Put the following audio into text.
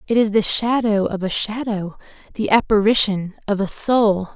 It is the shadow of a shadow, the apparition of a soul.